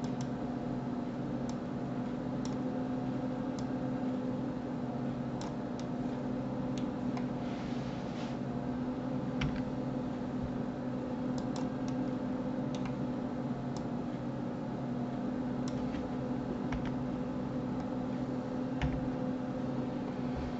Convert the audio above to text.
(no speech)